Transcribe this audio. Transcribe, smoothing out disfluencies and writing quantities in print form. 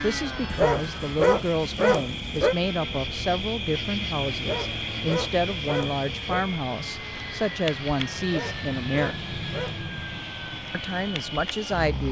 This is because the little girl's home is made up of several different houses instead of one large farmhouse, such as one sees in America. Time as much as I do